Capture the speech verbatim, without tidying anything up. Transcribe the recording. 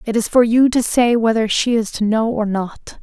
It is for you to say whether she is to know or not.